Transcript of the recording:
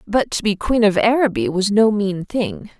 But to be Queen of Araby was no mean thing.